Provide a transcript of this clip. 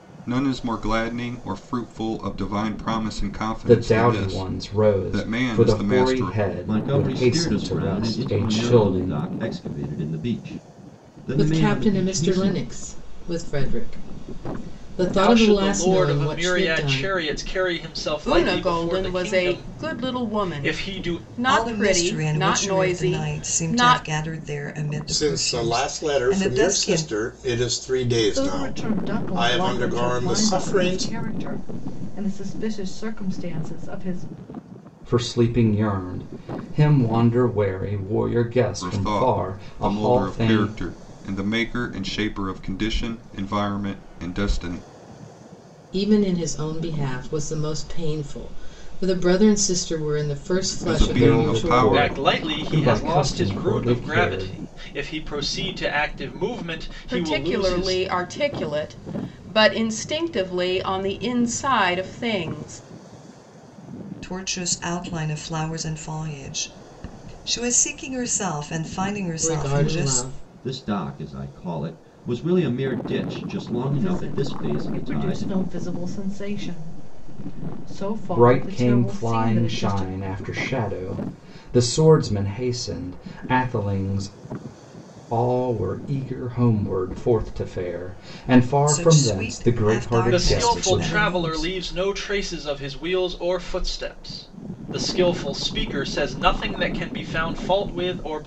None is more gladdening or fruitful of divine promise and confidence than this. The doubting ones rose, that man for the hoary head would hasten to rest a chilling dock excavated in the beach. With Captain and Mr. Lennox, with Frederick. The thought of the last Lord of a myriad chariots carry himself lightly Golden was a good little woman. If he do not pretty, not noisy, seemed to have gathered there amid the since the last letter from your sister, it is 3 days now. I have undergone the sufferings character and the suspicious circumstances of his. For sleeping yearned, him wander weary warrior guest from far, a molder of character, and the maker and shaper of condition, environment, and destiny. Even in his own behalf was the most painful, for the brother and sister were in the first flush of their mutual. Act lightly, he has lost his root of gravity. If he proceed to active movement, he will lose his... Particularly articulate, but instinctively on the inside of things. Tortuous outline of flowers and foliage. She was seeking herself and finding herself in just... This dock, as I call it, was really a mere ditch, just long enough at this phase of the tide. It produced no visible sensation. So far, bright came flying shine after shadow. The swordsmen hastened, athelings all were eager homeward forth to fare, and far from thence the great-hearted guest. The skillful traveler leaves no traces of his wheels or footsteps. The skillful speaker says nothing that can be found fault with or